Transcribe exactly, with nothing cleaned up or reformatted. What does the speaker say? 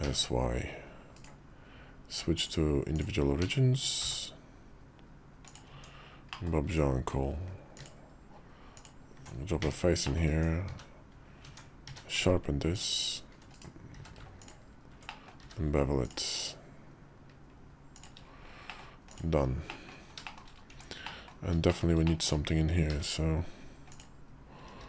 S Y. Switch to individual origins. Babjanko. Drop a face in here. Sharpen this. And bevel it. Done. And definitely we need something in here, so